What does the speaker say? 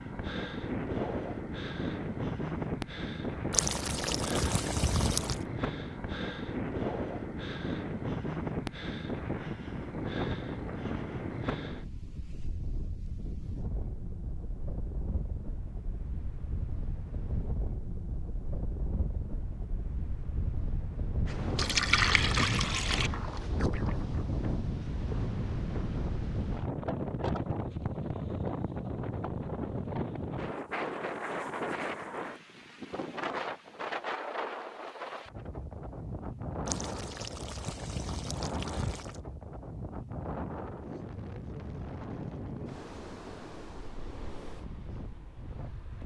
(no speech)